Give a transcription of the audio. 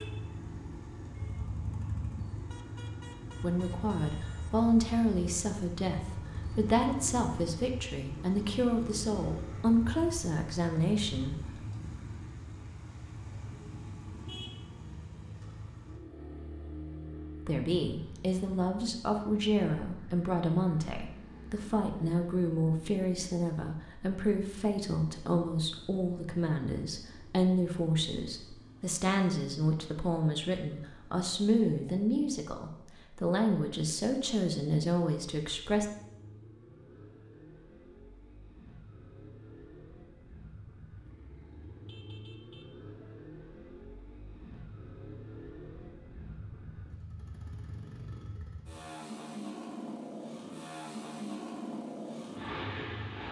when required, voluntarily suffer death, but that itself is victory and the cure of the soul. On closer examination, there is the loves of Ruggiero and Bradamante. The fight now grew more furious than ever and proved fatal to almost all the commanders and their forces. The stanzas in which the poem is written are smooth and musical. The language is so chosen as always to express